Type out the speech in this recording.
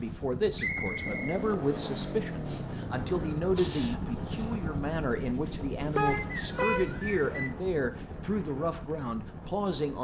before this, of course, but never with suspicion, until he noted the peculiar manner in which the animal skirted here and there through the rough ground, pausing